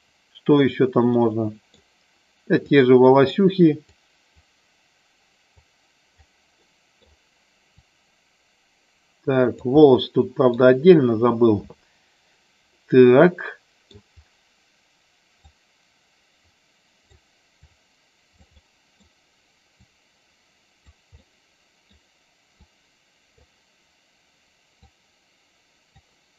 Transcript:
Что еще там можно? Это те же волосюхи. Так, волос тут, правда, отдельно забыл. Так.